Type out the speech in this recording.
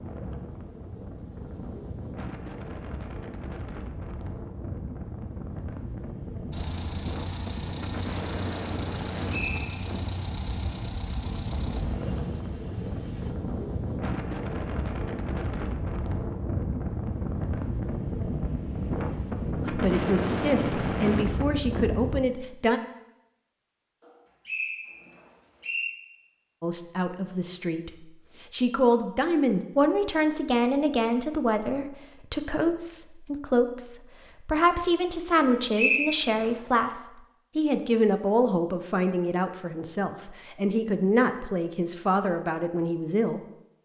But it was stiff, and before she could open it, almost out of the street. She called, "Diamond!" One returns again and again to the weather, to coats and cloaks, perhaps even to sandwiches in the sherry flask. He had given up all hope of finding it out for himself, and he could not plague his father about it when he was ill.